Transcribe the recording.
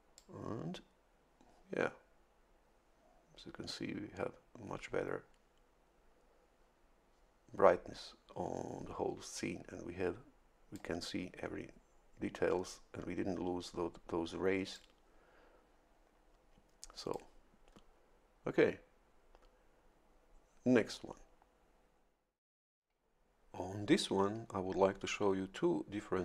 And yeah, as you can see, we have much better brightness on the whole scene, and we can see every details, and we didn't lose those rays. So okay, next one. On this one I would like to show you two different